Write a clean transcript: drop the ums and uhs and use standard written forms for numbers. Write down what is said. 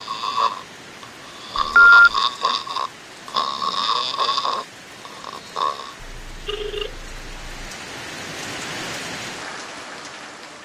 (no speech)